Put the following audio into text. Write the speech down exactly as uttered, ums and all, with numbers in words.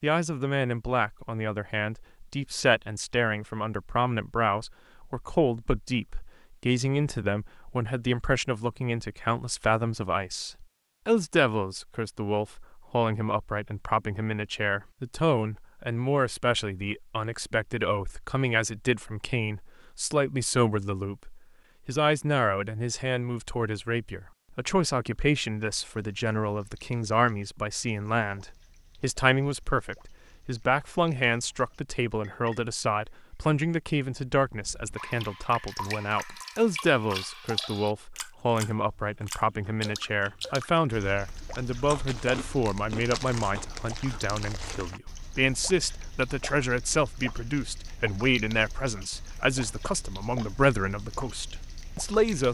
The eyes of the man in black, on the other hand, deep-set and staring from under prominent brows, were cold but deep. Gazing into them, one had the impression of looking into countless fathoms of ice. "Els devils!" cursed the wolf, hauling him upright and propping him in a chair. The tone, and more especially the unexpected oath, coming as it did from Cain, slightly sobered the Loup. His eyes narrowed, and his hand moved toward his rapier. A choice occupation this for the general of the king's armies by sea and land. His timing was perfect. His back-flung hand struck the table and hurled it aside, plunging the cave into darkness as the candle toppled and went out. "Els devils!" cursed the wolf, hauling him upright and propping him in a chair. "I found her there, and above her dead form I made up my mind to hunt you down and kill you. They insist that the treasure itself be produced and weighed in their presence, as is the custom among the brethren of the coast. It's Laser,